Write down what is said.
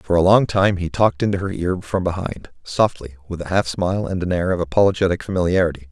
For a long time he talked into her ear from behind, softly, with a half-smile and an air of apologetic familiarity.